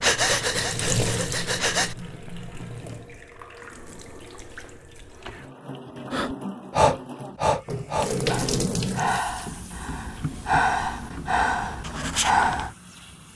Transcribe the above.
(no speech)